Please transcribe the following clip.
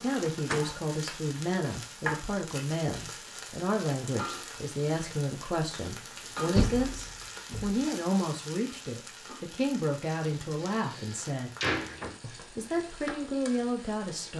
Now the Hebrews call this food manna, or the particle man. In our language is the asking of the question, what is this? When he had almost reached it, the king broke out into a laugh and said, "Is that pretty little yellow dot a star?"